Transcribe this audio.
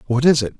What is it?